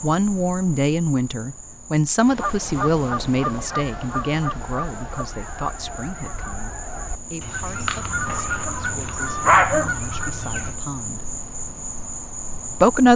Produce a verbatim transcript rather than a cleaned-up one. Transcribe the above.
One warm day in winter, when some of the pussy willows made a mistake and began to grow because they thought spring had come, a party of pussy were busy in the marsh beside the pond. "Poke another